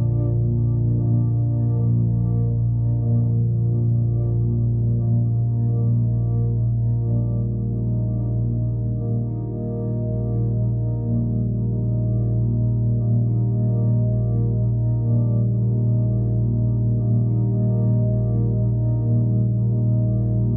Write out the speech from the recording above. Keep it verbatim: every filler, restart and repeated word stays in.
(no speech)